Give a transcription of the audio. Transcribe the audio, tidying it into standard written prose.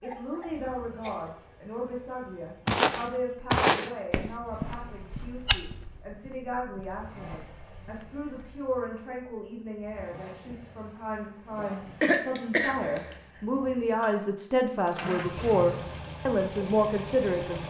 If Lune thou regard, and Orbisaglia, how they have passed away, and now are passing Chiusi, and Sinigagli after him, as through the pure and tranquil evening air there shoots from time to time a sudden fire, moving the eyes that steadfast were before, silence is more considerate than